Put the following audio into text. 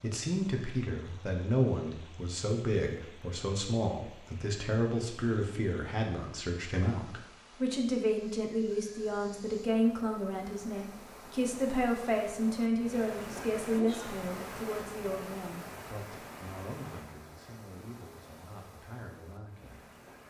It seemed to Peter that no one was so big or so small that this terrible spirit of fear had not searched him out. Richard Devine gently loosed the arms that again clung around his neck, kissed the pale face and turned his own, scarcely less pale, towards the old man.